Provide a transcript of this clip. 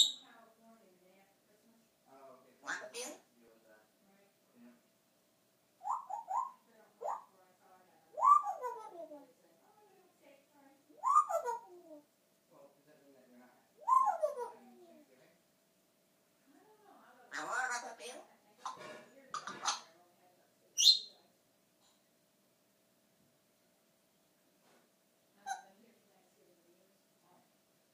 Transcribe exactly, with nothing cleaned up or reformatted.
(no speech)